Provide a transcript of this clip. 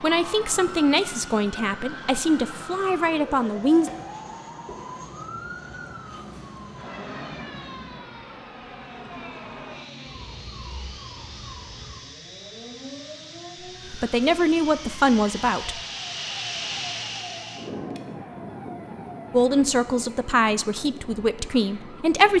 When I think something nice is going to happen, I seem to fly right up on the wings. But they never knew what the fun was about. Golden circles of the pies were heaped with whipped cream, and everything